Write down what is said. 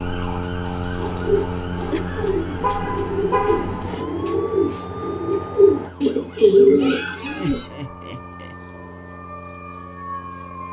(no speech)